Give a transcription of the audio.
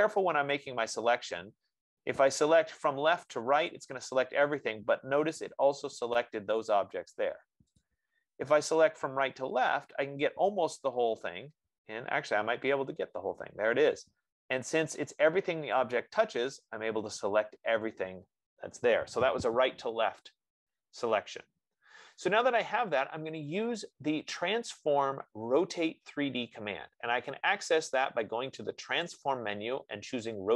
careful when I'm making my selection. If I select from left to right, it's going to select everything, but notice it also selected those objects there. If I select from right to left, I can get almost the whole thing. And actually, I might be able to get the whole thing. There it is. And since it's everything the object touches, I'm able to select everything that's there. So that was a right to left selection. So now that I have that, I'm going to use the transform rotate 3D command. And I can access that by going to the transform menu and choosing rotate.